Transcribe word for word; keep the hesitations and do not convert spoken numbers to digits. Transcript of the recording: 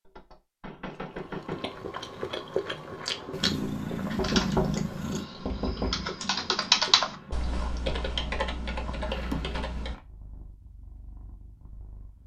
(no speech)